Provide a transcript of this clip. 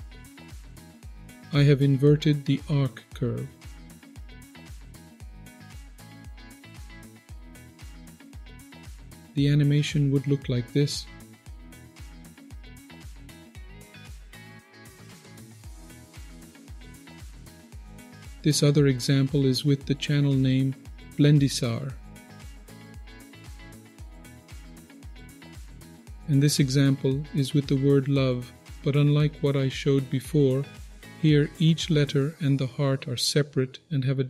I have inverted the arc curve. The animation would look like this. This other example is with the channel name Blendisar. And this example is with the word love, but unlike what I showed before, here each letter and the heart are separate and have a